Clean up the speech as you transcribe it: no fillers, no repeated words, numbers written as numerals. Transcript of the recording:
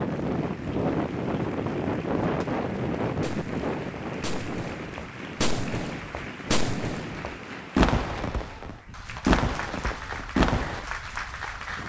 (no speech)